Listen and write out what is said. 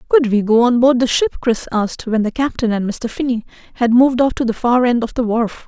"Could we go on board the ship?" Chris asked when the captain and Mr. Finney had moved off to the far end of the wharf.